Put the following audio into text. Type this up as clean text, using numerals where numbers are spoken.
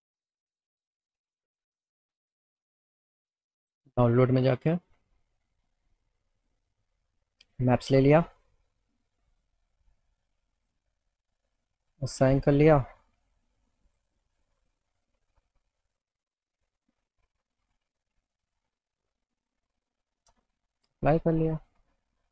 Download में जाके maps ले लिया, असाइन कर लिया, अप्लाई कर लिया।